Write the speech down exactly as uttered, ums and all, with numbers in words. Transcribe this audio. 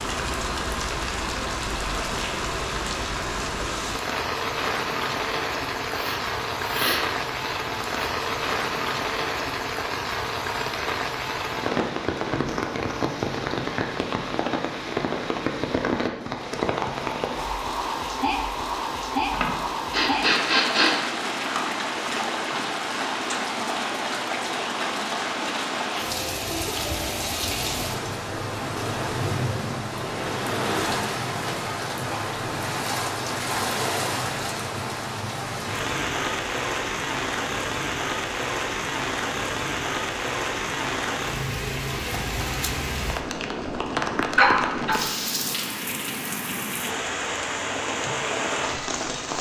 (no speech)